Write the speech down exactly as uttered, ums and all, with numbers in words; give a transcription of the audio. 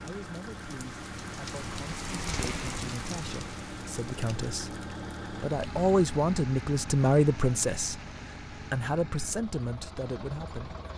I was never pleased at our constant engagement to Natasha, said the Countess, but I always wanted Nicholas to marry the princess, and had a presentiment that it would happen.